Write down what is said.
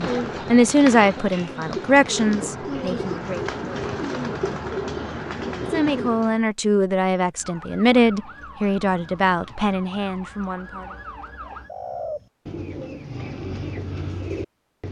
And as soon as I have put in the final corrections, making a great semicolon or two that I have accidentally omitted, Harry darted about, pen in hand, from one part of